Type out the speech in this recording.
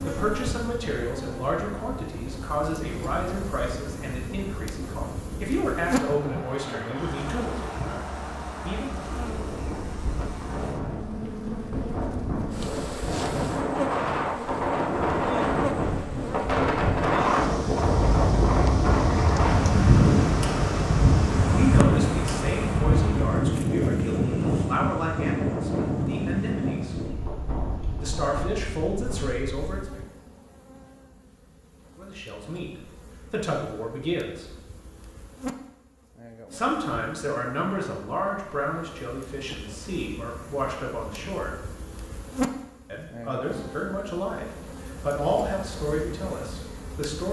The purchase of materials in larger quantities causes a rise in prices and an increase in cost. If you were asked to open an oyster, you would need tools. We notice these same poison darts can be regulated with flower-like animals, the anemones. The starfish folds its rays over its back, where the shells meet. The tug-of-war begins. Sometimes there are numbers of large brownish jellyfish in the sea or washed up on the shore. Others very much alive, but all have a story to tell us. The story